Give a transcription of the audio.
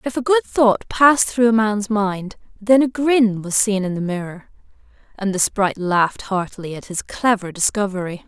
If a good thought passed through a man's mind, then a grin was seen in the mirror, and the sprite laughed heartily at his clever discovery.